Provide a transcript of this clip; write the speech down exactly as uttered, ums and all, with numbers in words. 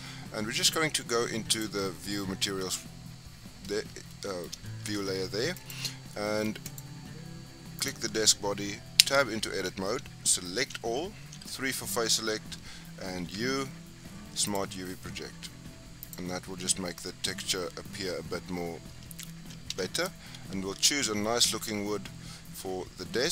And we're just going to go into the view materials the, uh, view layer there, and click the desk body, tab into edit mode, select all, three for face select, and U, smart U V project. And that will just make the texture appear a bit more better. And we'll choose a nice looking wood for the desk.